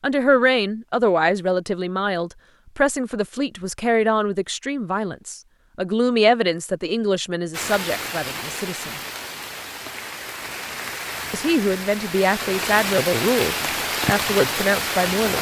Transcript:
Under her reign, otherwise relatively mild, pressing for the fleet was carried on with extreme violence, a gloomy evidence that the Englishman is a subject rather than a citizen. It was he who invented the athlete's admirable rule, afterwards pronounced by Morley,